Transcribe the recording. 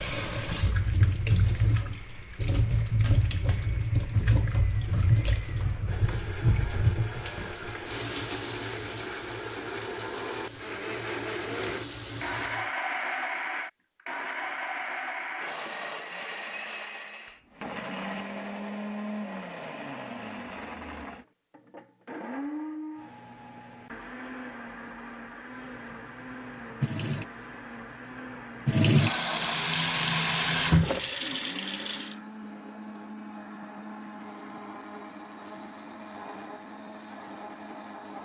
(no speech)